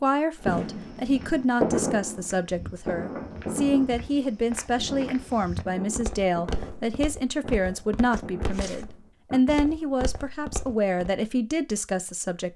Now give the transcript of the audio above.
Squire felt that he could not discuss the subject with her, seeing that he had been specially informed by Mrs. Dale that his interference would not be permitted. And then he was perhaps aware that if he did discuss the subject